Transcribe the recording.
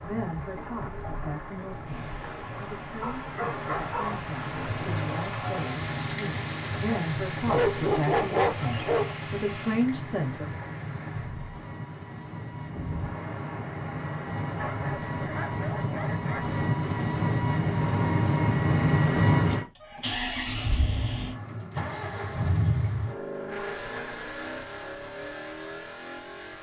Then her thoughts went back to Milton, to the curious picture that framed him in the last days of his youth. Then her thoughts went back to Milton, with a strange sense of